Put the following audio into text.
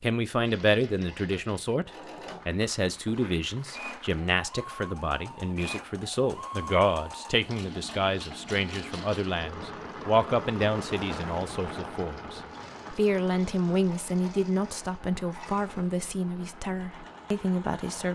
Can we find a better than the traditional sort? And this has two divisions, gymnastic for the body and music for the soul. The gods, taking the disguise of strangers from other lands, walk up and down cities in all sorts of forms. Fear lent him wings, and he did not stop until far from the scene of his terror. Anything about his